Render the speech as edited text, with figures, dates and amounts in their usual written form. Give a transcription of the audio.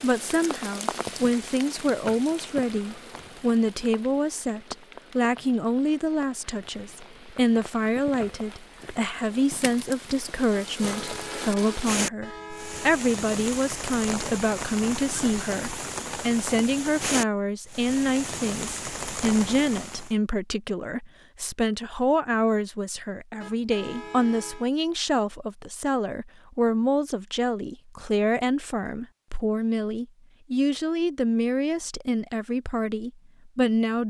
But somehow, when things were almost ready, when the table was set, lacking only the last touches, and the fire lighted, a heavy sense of discouragement fell upon her. Everybody was kind about coming to see her, and sending her flowers and nice things, and Janet, in particular, spent whole hours with her every day. On the swinging shelf of the cellar were molds of jelly, clear and firm. Poor Milly, usually the merriest in every party, but now